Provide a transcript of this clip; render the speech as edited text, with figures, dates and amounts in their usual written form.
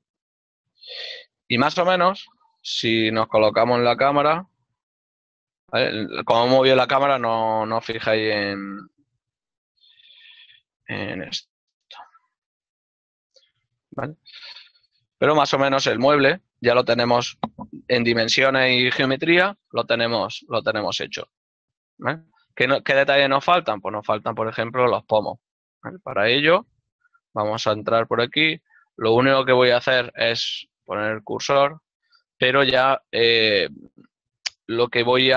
Y más o menos, si nos colocamos en la cámara, ¿vale? Como hemos movido la cámara, no os fijáis en esto, ¿vale? Pero más o menos el mueble ya lo tenemos en dimensiones y geometría, lo tenemos hecho, ¿vale? ¿Qué detalles nos faltan? Pues nos faltan, por ejemplo, los pomos, ¿vale? Para ello, vamos a entrar por aquí. Lo único que voy a hacer es poner el cursor, pero ya lo que voy